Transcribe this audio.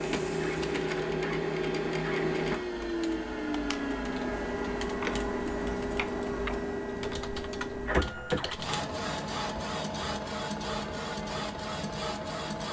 (no speech)